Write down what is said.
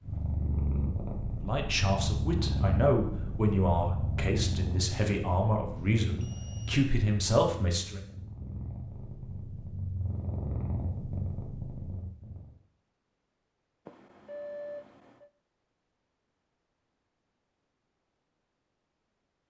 Light shafts of wit, I know, when you are cased in this heavy armour of reason. Cupid himself may string.